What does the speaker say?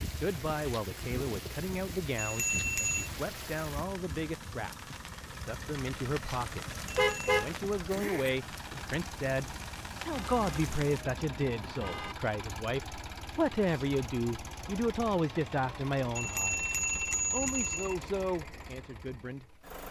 stood by while the tailor was cutting out the gown, and she swept down all the biggest scraps, stuffed them into her pocket. When she was going away, the prince said, "Now God be praised that you did so," cried his wife. "Whatever you do it always just after my own heart." "Only so," answered Gudbrand.